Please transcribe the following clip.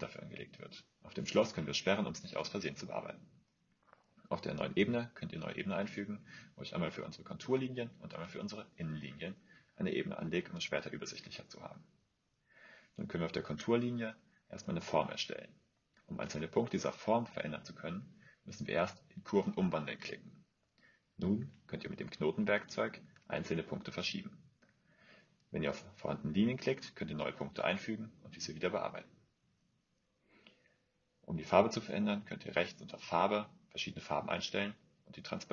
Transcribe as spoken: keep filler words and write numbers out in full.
dafür angelegt wird. Auf dem Schloss können wir es sperren, um es nicht aus Versehen zu bearbeiten. Auf der neuen Ebene könnt ihr neue Ebene einfügen, wo ich einmal für unsere Konturlinien und einmal für unsere Innenlinien eine Ebene anlege, um es später übersichtlicher zu haben. Dann können wir auf der Konturlinie erstmal eine Form erstellen. Um einzelne Punkte dieser Form verändern zu können, müssen wir erst in Kurven umwandeln klicken. Nun könnt ihr mit dem Knotenwerkzeug einzelne Punkte verschieben. Wenn ihr auf vorhandene Linien klickt, könnt ihr neue Punkte einfügen und diese wieder bearbeiten. Um die Farbe zu verändern, könnt ihr rechts unter Farbe verschiedene Farben einstellen und die Transparenz